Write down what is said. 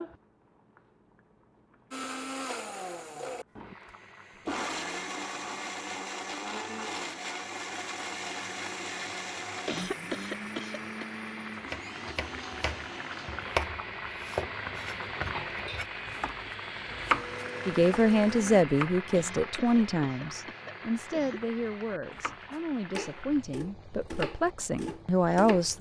He gave her hand to Zebby, who kissed it 20 times. Instead, they hear words, not only disappointing, but perplexing, who I always